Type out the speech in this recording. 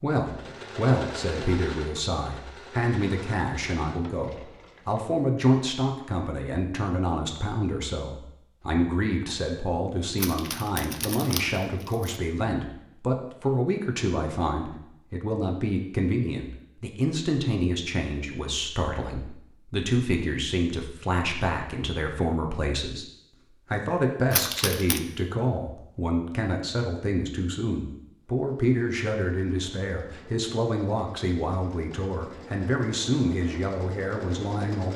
Well, said Peter with a sigh. Hand me the cash and I will go. I'll form a joint stock company and turn an honest £1 or so. I'm grieved, said Paul, to seem unkind. The money shall of course be lent, but for a week or two I find it will not be convenient. The instantaneous change was startling. The two figures seemed to flash back into their former places. I thought it best, said he, to call. One cannot settle things too soon. Poor Peter shuddered in despair. His flowing locks he wildly tore, and very soon his yellow hair was lying all